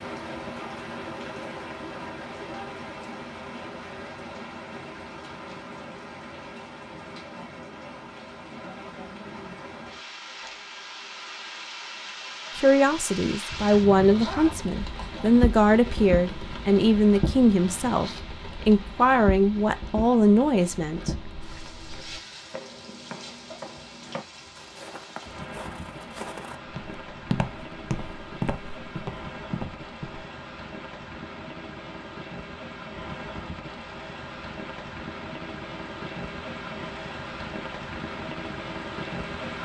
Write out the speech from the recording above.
Curiosities by one of the huntsmen. Then the guard appeared, and even the king himself, inquiring what all the noise meant.